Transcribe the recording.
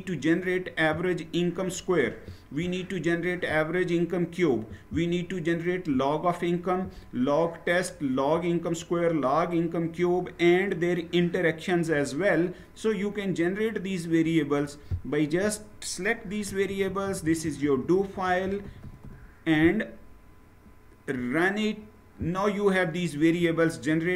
to generate average income square, we need to generate average income cube, we need to generate log of income, log test, log income square, log income cube, and their interactions as well. So you can generate these variables by just select these variables. This is your do file and run it. Now you have these variables generated.